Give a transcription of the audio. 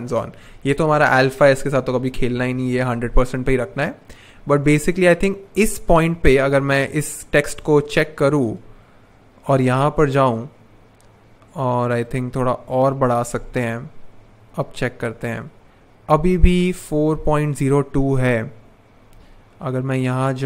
On. ये तो हमारा अल्फा है, इसके साथ तो कभी खेलना ही नहीं है, 100% पे ही रखना है। बट बेसिकली आई थिंक इस पॉइंट पे अगर मैं इस टेक्स्ट को चेक करूँ और यहाँ पर जाऊँ और आई थिंक थोड़ा और बढ़ा सकते हैं, अब चेक करते हैं, अभी भी 4.02 है। अगर मैं यहाँ